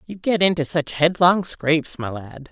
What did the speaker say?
You get into such headlong scrapes, my lad.